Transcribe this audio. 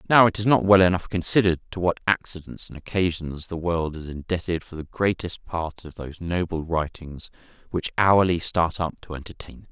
Now, it is not well enough considered to what accidents and occasions the world is indebted for the greatest part of those noble writings which hourly start up to entertain it.